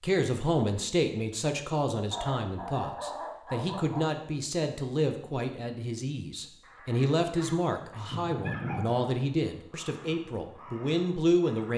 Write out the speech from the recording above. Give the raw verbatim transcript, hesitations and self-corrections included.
Cares of home and state made such calls on his time and thoughts that he could not be said to live quite at his ease. And he left his mark, a high one, in all that he did. First of April, the wind blew and the rain